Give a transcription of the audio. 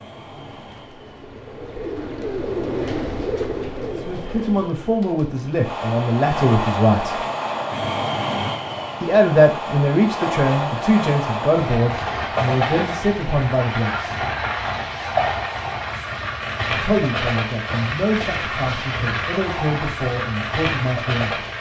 So we've put him on the former with his left and on the latter with his right. He added that when they reached the train, the two gents had got aboard and they were then set upon by the blokes. I tell you, Comrade Jackson, no such crisis has ever occurred before in the course of my career.